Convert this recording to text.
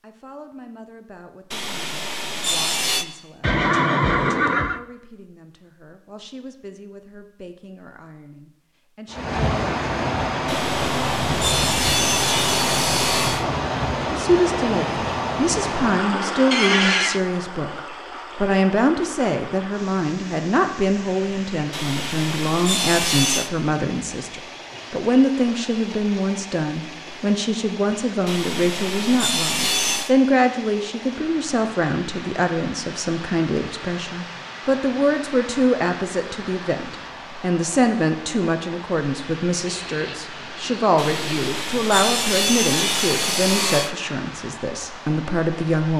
I followed my mother about with the handle, walk, and select, repeating them to her while she was busy with her baking or ironing, and she Soup is delightful. Mrs. Prime was still reading a serious book, but I am bound to say that her mind had not been wholly intent on it during the long absence of her mother and sister. But when the thing should have been once done, when she should once have owned that Rachel was not wrong, then gradually she could bring herself round to the utterance of some kindly expression. But the words were too apposite to the event, and the sentiment too much in accordance with Mrs. Sturt's chivalric views to allow of her admitting the truth of any such assurance as this on the part of the young woman.